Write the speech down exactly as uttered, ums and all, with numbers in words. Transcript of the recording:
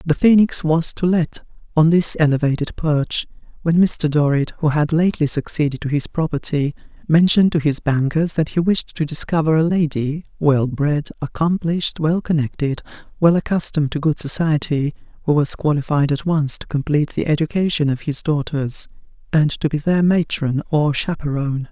The Phoenix was to let on this elevated perch when Mister Dorrit, who had lately succeeded to his property, mentioned to his bankers that he wished to discover a lady, well-bred, accomplished, well-connected, well-accustomed to good society, who was qualified at once to complete the education of his daughters, and to be their matron or chaperone.